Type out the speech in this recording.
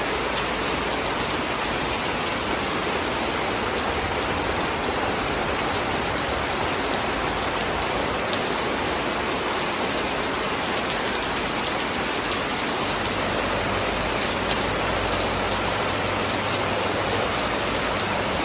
(no speech)